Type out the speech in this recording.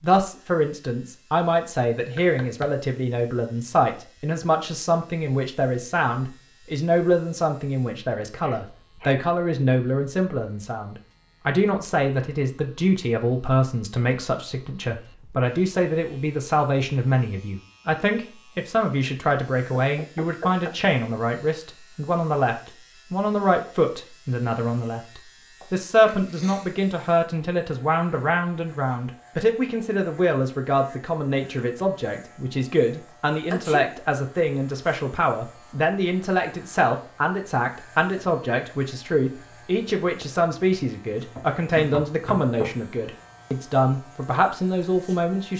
Thus, for instance, I might say that hearing is relatively nobler than sight, inasmuch as something in which there is sound is nobler than something in which there is colour, though colour is nobler and simpler than sound. I do not say that it is the duty of all persons to make such signature, but I do say that it will be the salvation of many of you. I think, if some of you should try to break away, you would find a chain on the right wrist, and one on the left, one on the right foot, and another on the left. This serpent does not begin to hurt until it has wound around and round. But if we consider the will as regards the common nature of its object, which is good, and the intellect as a thing and a special power, then the intellect itself, and its act, and its object, which is truth, each of which is some species of good, are contained under the common notion of good. It's done, for perhaps in those awful moments you